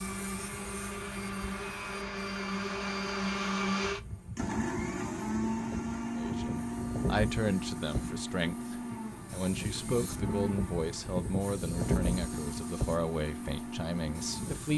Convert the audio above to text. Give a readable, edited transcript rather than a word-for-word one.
I turned to them for strength, and when she spoke, the golden voice held more than returning echoes of the faraway, faint chimings. The fleet